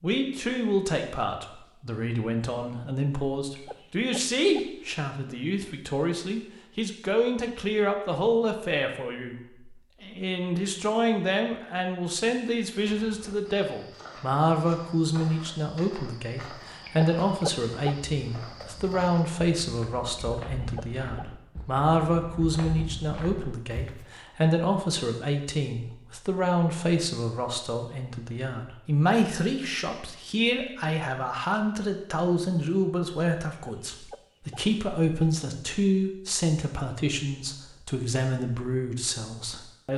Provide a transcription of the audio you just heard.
We too will take part, the reader went on, and then paused. Do you see? Shouted the youth victoriously. He's going to clear up the whole affair for you, in destroying them, and will send these visitors to the devil. Marfa Kuzminichna opened the gate, and an officer of 18, with the round face of a Rostov, entered the yard. Marfa Kuzminichna opened the gate, and an officer of 18, with the round face of a Rostov, entered the yard. In my 3 shops here I have 100,000 rubles worth of goods. The keeper opens the 2 center partitions to examine the brood cells.